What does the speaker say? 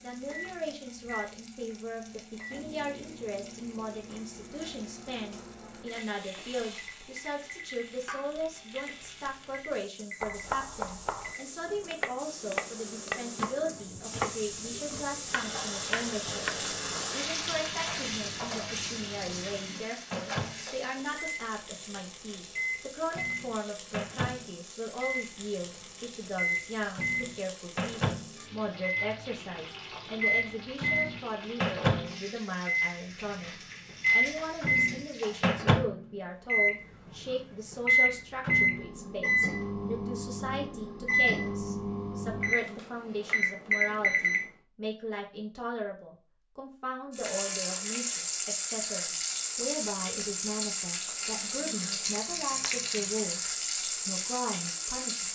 The ameliorations wrought in favor of the peculiar interest in modern institutions tend, in another field, to substitute the soulless joint stock corporation for the captain, and so they make also for the dispensability of the great leisure class function of ownership, even for effectiveness in the pecuniary way. Therefore, they are not as apt as might be. The chronic form of bronchitis will always yield, if the dog is young, to careful feeding, moderate exercise, and the exhibition of cod liver oil with a mild iron tonic. Any one of these innovations would, we are told, shake the social structure to its base, reduce society to chaos, subvert the foundations of morality, make life intolerable, confound the order of nature, etc. Whereby it is manifest that goodness never lasteth for woe, nor crime is punishable.